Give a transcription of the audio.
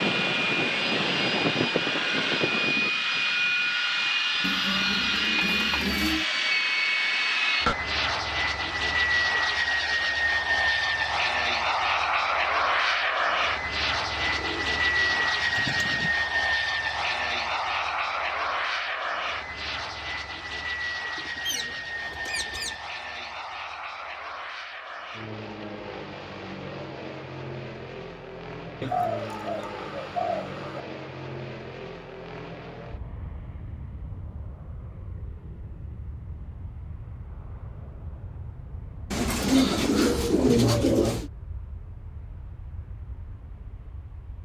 (no speech)